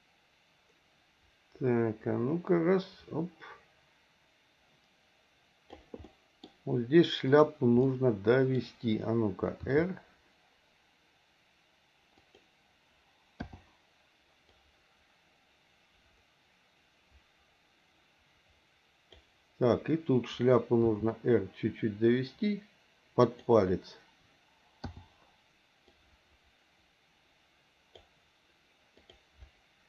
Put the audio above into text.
Так, а ну-ка раз, оп. Вот здесь шляпу нужно довести. А ну-ка, R. Так, и тут шляпу нужно R чуть-чуть довести под палец.